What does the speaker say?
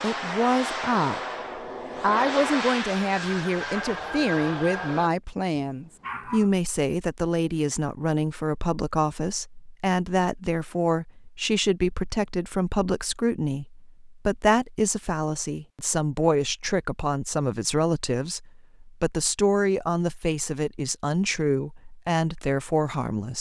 It was I. I wasn't going to have you here interfering with my plans. You may say that the lady is not running for a public office, and that, therefore, she should be protected from public scrutiny. But that is a fallacy, some boyish trick upon some of his relatives. But the story on the face of it is untrue, and therefore harmless.